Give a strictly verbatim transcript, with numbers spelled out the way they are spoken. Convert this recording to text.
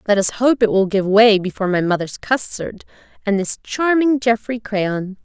Let us hope it will give way before my mother's custard and this charming Geoffrey crayon.